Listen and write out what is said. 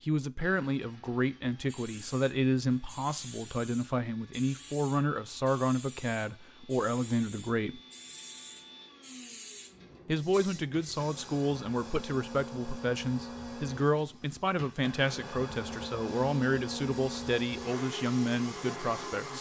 He was apparently of great antiquity, so that it is impossible to identify him with any forerunner of Sargon of Akkad or Alexander the Great. His boys went to good solid schools and were put to respectable professions. His girls, in spite of a fantastic protest or so, were all married to suitable, steady, oldish young men with good prospects.